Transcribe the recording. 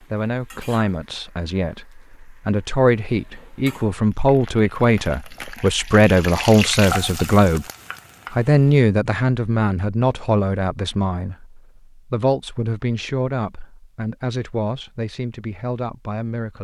There were no climates as yet, and a torrid heat, equal from pole to equator, was spread over the whole surface of the globe. I then knew that the hand of man had not hollowed out this mine. The vaults would have been shored up, and as it was, they seemed to be held up by a miracle.